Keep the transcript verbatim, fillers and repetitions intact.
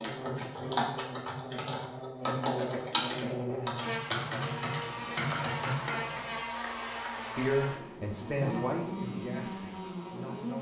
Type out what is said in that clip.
Here and stand white and gasping. No, no.